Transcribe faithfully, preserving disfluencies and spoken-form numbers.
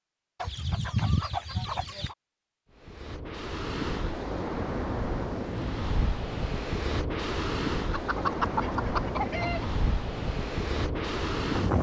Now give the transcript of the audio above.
(no speech)